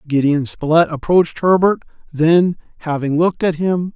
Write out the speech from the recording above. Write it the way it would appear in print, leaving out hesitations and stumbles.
Gideon Spilett approached Herbert. Then, having looked at him,